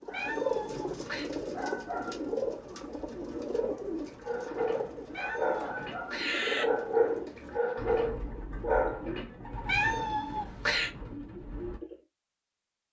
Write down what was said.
(no speech)